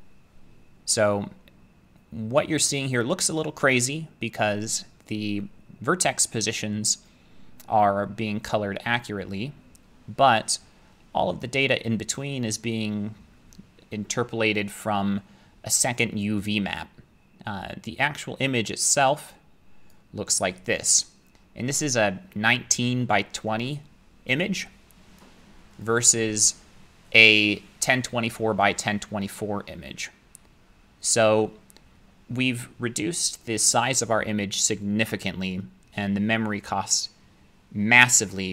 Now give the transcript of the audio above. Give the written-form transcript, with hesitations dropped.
So what you're seeing here looks a little crazy because the vertex positions are being colored accurately, but all of the data in between is being interpolated from a second UV map. The actual image itself looks like this. And this is a 19 by 20 image versus a 1024 by 1024 image. So we've reduced the size of our image significantly and the memory costs massively